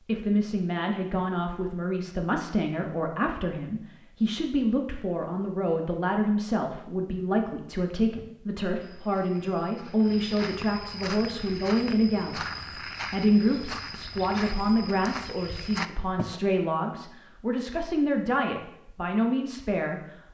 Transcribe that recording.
If the missing man had gone off with Maurice the mustanger, or after him, he should be looked for on the road the latter himself would be likely to have taken. The turf, hard and dry, only showed the tracks of a horse when going in a gallop; and in groups, squatted upon the grass or seated upon stray logs, were discussing their diet, by no means spare.